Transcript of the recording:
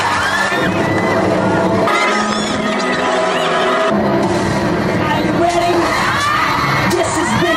(no speech)